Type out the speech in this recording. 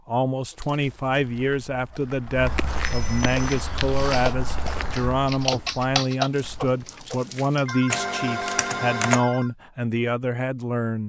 almost 25 years after the death of Mangus Coloradus, Geronimo finally understood what one of these chiefs had known and the other had learned.